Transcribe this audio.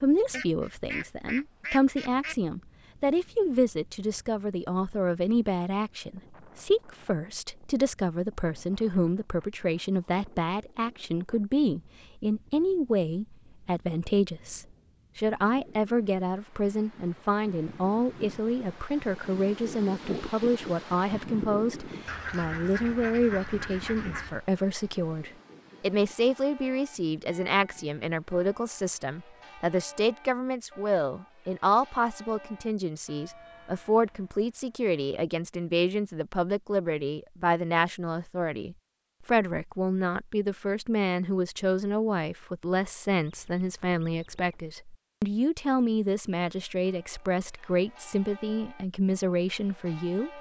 From this view of things, then, comes the axiom that if you visit to discover the author of any bad action, seek first to discover the person to whom the perpetration of that bad action could be, in any way, advantageous. Should I ever get out of prison and find in all Italy a printer courageous enough to publish what I have composed, my literary reputation is forever secured. It may safely be received as an axiom in our political system that the state governments will, in all possible contingencies, afford complete security against invasions of the public liberty by the national authority. Frederick will not be the first man who was chosen a wife with less sense than his family expected. And you tell me this magistrate expressed great sympathy and commiseration for you?